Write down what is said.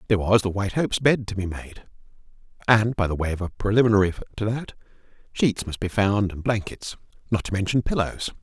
There was the White Hope's bed to be made, and, by the way of a preliminary to that, sheets must be found and blankets, not to mention pillows.